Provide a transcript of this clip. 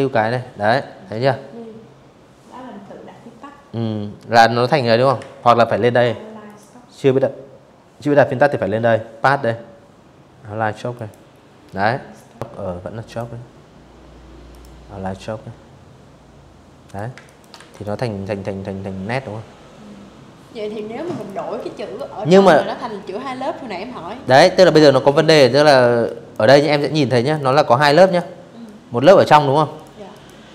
Lưu cái này, đấy, thấy chưa? Đã làm tự đặt phím tắt. Là nó thành rồi đúng không? Hoặc là phải lên đây. Chưa biết đặt phím tắt thì phải lên đây, pass đây. Align choke này. Đấy. Vẫn là choke đấy. Align choke đấy. Đấy. Thì nó thành nét đúng không? Vậy thì nếu mà mình đổi cái chữ ở nhưng mà nó thành chữ 2 lớp hồi nãy em hỏi. Đấy, tức là bây giờ nó có vấn đề, tức là ở đây em sẽ nhìn thấy nhá, nó là có 2 lớp nhá. Một lớp ở trong đúng không?